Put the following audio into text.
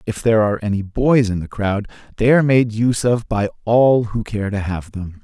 If there are any boys in the crowd, they are made use of by all who care to have them.